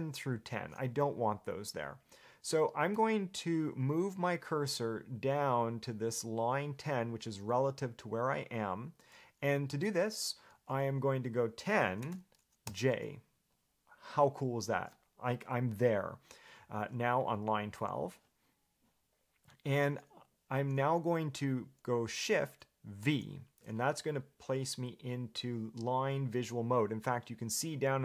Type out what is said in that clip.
through 10. I don't want those there. So I'm going to move my cursor down to this line 10, which is relative to where I am. And to do this, I am going to go 10, J. How cool is that? I'm there. Now on line 12. And I'm now going to go Shift V. And that's going to place me into line visual mode. In fact, you can see down